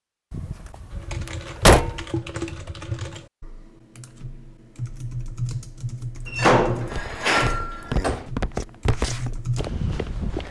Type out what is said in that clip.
(no speech)